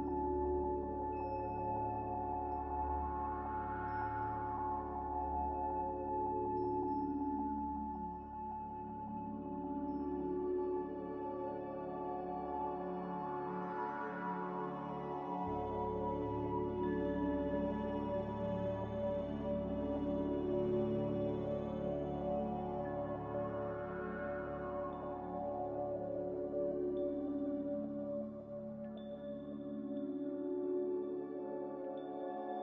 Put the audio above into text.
(no speech)